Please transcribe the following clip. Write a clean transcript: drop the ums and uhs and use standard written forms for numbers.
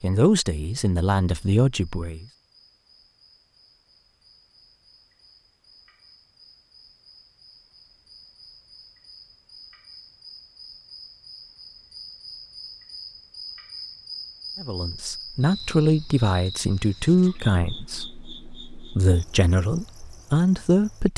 In those days, in the land of the Ojibways, benevolence naturally divides into two kinds, the general and the particular.